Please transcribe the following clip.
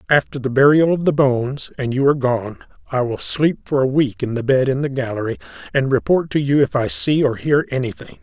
After the burial of the bones, and you are gone, I will sleep for a week in the bed in the gallery, and report to you if I see or hear anything.